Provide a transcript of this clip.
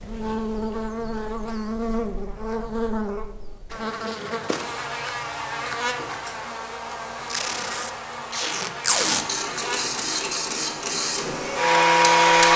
(no speech)